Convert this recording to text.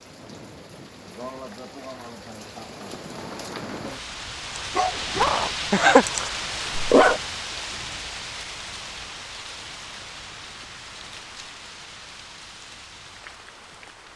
(no speech)